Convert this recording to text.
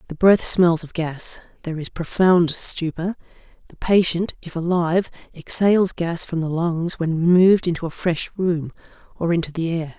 The breath smells of gas. There is profound stupor. The patient, if alive, exhales gas from the lungs when removed into a fresh room or into the air.